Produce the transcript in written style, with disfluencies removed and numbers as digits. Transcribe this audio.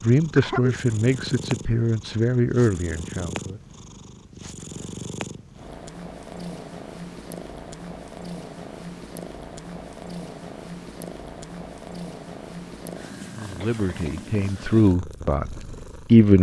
Dream distortion makes its appearance very early in childhood. Liberty came through, but even